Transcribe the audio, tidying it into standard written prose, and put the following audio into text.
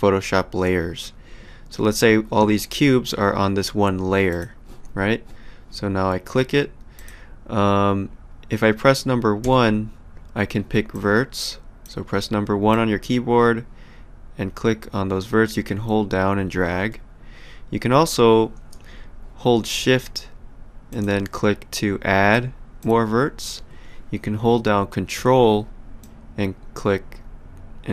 Photoshop layers. So let's say all these cubes are on this one layer, right? So now I click it. If I press number 1, I can pick verts. So press number 1 on your keyboard and click on those verts. You can hold down and drag. You can also hold shift and then click to add more verts. You can hold down control and click